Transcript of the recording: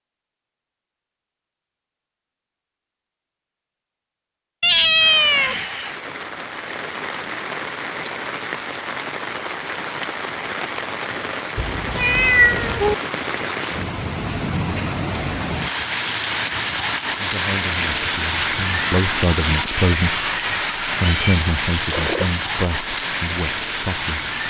Both died of an explosion. I turned my face against Ben's breast and wept softly.